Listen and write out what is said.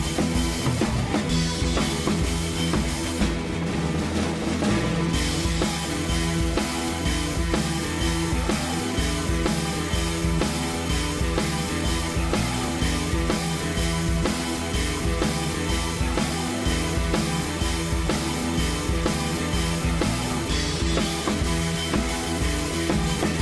(no speech)